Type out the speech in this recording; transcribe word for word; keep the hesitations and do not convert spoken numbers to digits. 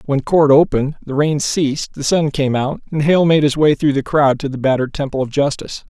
When court opened, the rain ceased, the sun came out, and Hale made his way through the crowd to the battered Temple of Justice.